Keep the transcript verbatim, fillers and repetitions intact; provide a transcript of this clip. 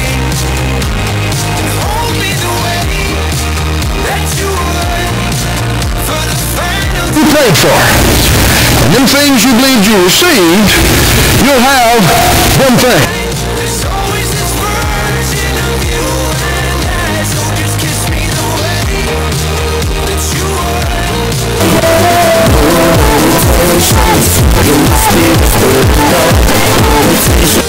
Hold me the way that you would for the final. You prayed for. And them things you believed you received, you'll have one thing. There's always this version of you and I, so just kiss me the way that you would. Oh,